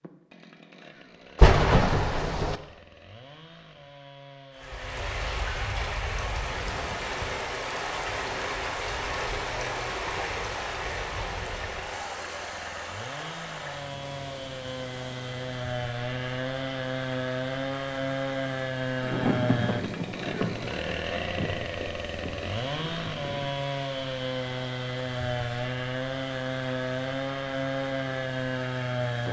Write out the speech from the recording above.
(no speech)